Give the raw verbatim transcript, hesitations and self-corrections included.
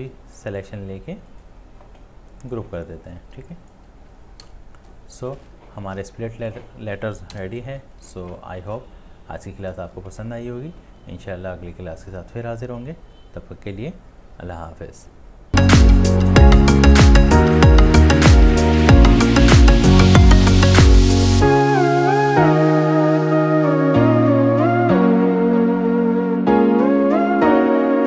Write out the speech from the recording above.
Selection लेके group कर देते हैं, ठीक है। सो so, हमारे स्प्लिट लेटर्स रेडी है। सो आई होप आज की क्लास आपको पसंद आई होगी। इंशाल्लाह अगली क्लास के साथ फिर हाजिर होंगे। तब तक के लिए अल्लाह हाफ़िज़।